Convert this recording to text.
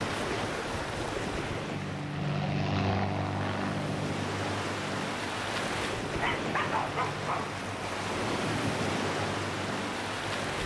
(no speech)